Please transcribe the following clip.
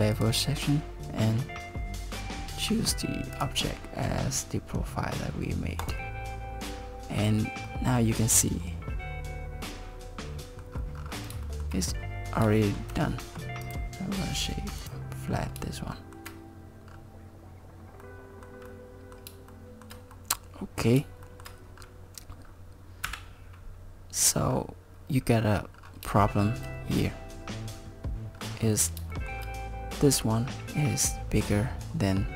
level section and choose the object as the profile that we made. And now you can see it's already done. I'm gonna shape flat this one. Okay, so you got a problem here. Is this one is bigger than